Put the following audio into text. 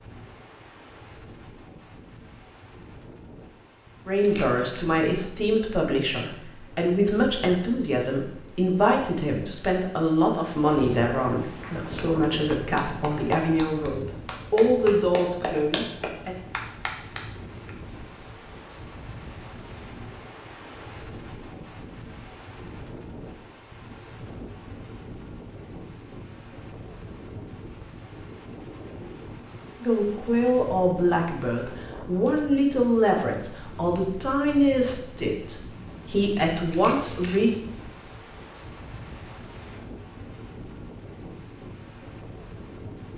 Rainburst to my esteemed publisher, and with much enthusiasm invited him to spend a lot of money thereon. Not so much as a cat on the Avignon road. All the doors closed, and quail or blackbird, one little leveret, or the tiniest tit, he at once